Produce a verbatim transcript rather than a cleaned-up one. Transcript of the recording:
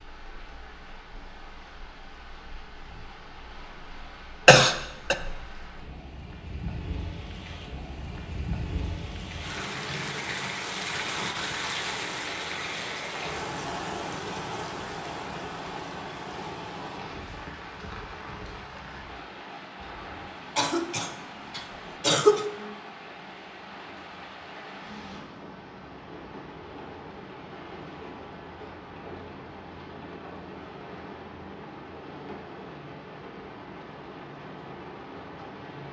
(no speech)